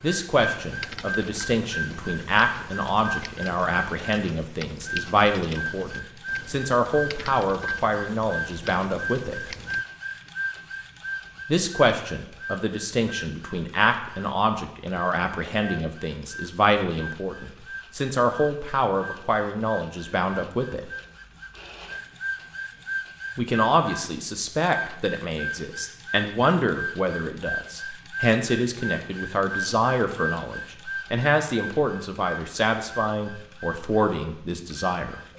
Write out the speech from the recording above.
This question of the distinction between act and object in our apprehending of things is vitally important, since our whole power of acquiring knowledge is bound up with it. This question of the distinction between act and object in our apprehending of things is vitally important, since our whole power of acquiring knowledge is bound up with it. We can obviously suspect that it may exist, and wonder whether it does. Hence, it is connected with our desire for knowledge, and has the importance of either satisfying or thwarting this desire.